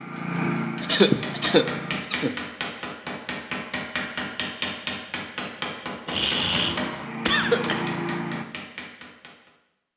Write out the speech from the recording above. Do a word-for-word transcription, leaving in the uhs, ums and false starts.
(no speech)